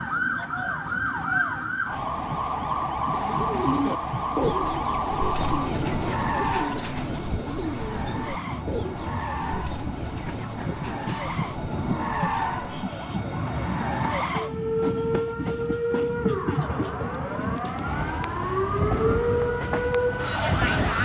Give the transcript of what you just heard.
(no speech)